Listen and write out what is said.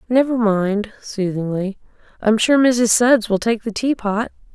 "Never mind," soothingly. "I'm sure Mrs. Sudds will take the teapot."